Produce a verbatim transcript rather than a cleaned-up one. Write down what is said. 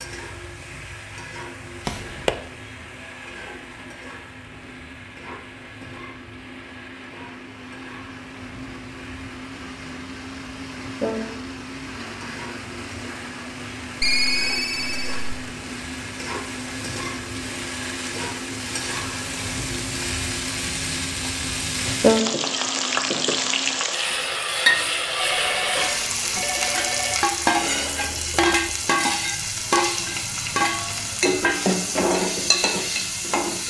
(no speech)